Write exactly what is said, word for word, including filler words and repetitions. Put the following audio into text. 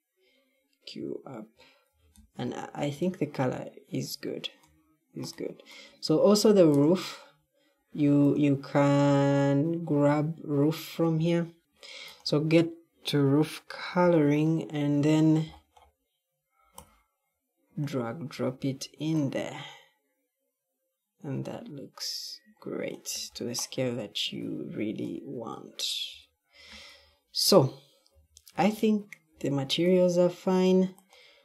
queue up, and I think the color is good. Is good. So also the roof, you you can grab roof from here. So get to roof coloring and then drag drop it in there, and that looks great to the scale that you really want. So I think the materials are fine.